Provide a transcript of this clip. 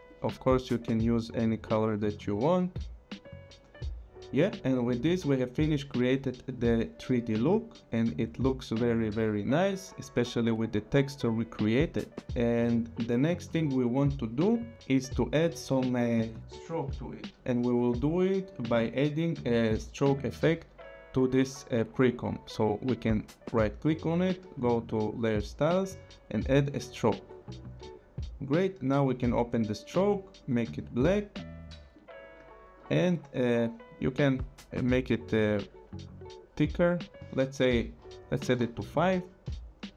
Of course, you can use any color that you want. Yeah, and with this we have finished created the 3D look, and it looks very nice, especially with the texture we created. And the next thing we want to do is to add some stroke to it, and we will do it by adding a stroke effect to this pre-comp. So we can right click on it, go to layer styles and add a stroke. Great, now we can open the stroke, make it black, and you can make it thicker. Let's set it to 5,